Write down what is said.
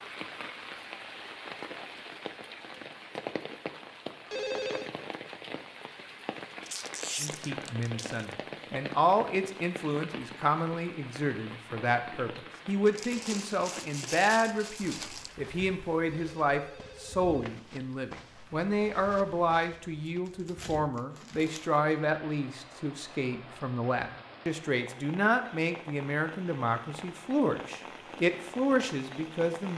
And all its influence is commonly exerted for that purpose. He would think himself in bad repute if he employed his life solely in living. When they are obliged to yield to the former, they strive at least to escape from the latter. Magistrates do not make the American democracy flourish. It flourishes because the